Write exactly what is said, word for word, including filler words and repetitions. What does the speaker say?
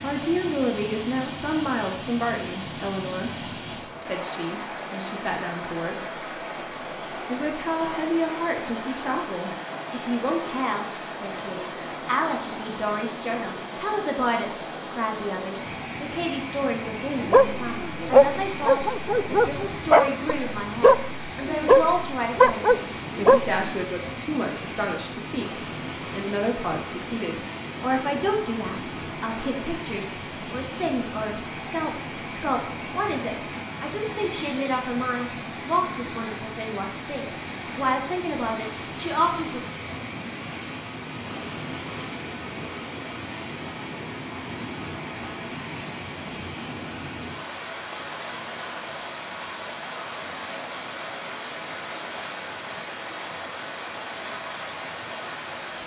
"Our dear Willoughby is now some miles from Barton, Elinor," said she, as she sat down to work. "And with how heavy a heart does he travel?" "If you won't tell," said Kate, "I'll let you see Dorry's journal." "Tell us about it," cried the others, for Katie's stories were famous at the time. And as I thought, this little story grew in my head, and I resolved to write it down. Missus Dashwood was too much astonished to speak, and another pause succeeded. "Or if I don't do that, I'll paint pictures, or sing, or sculpt, sculpt, what is it?" I didn't think she had made up her mind what this wonderful thing was to be. While thinking about it, she often